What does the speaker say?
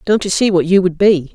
Don't you see what you would be?